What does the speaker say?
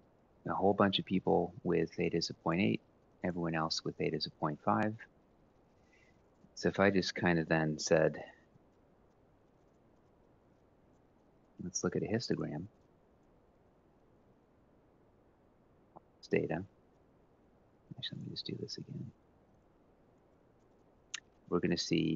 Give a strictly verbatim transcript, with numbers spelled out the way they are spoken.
a whole bunch of people with thetas of zero point eight, everyone else with thetas of zero point five. So if I just kind of then said, let's look at a histogram, this data. Actually, let me just do this again. We're going to see